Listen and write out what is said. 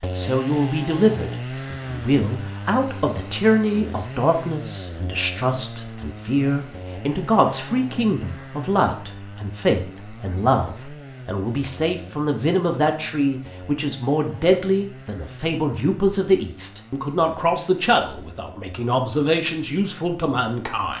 And so you will be delivered, if you will, out of the tyranny of darkness and distrust and fear, into God's free kingdom of light and faith and love, and will be safe from the venom of that tree which is more deadly than the fabled upas of the East, and could not cross the Channel without making observations useful to mankind.